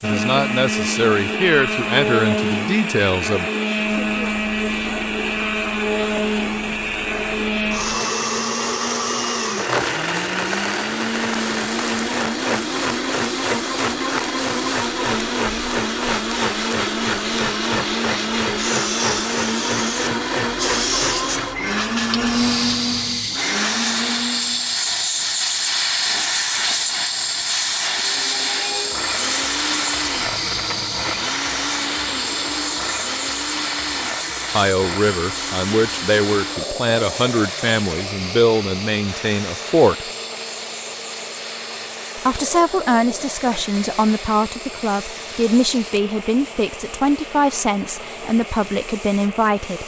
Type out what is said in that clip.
It is not necessary here to enter into the details of Ohio River, on which they were to plant 100 families and build and maintain a fort. After several earnest discussions on the part of the club, the admission fee had been fixed at 25 cents and the public had been invited.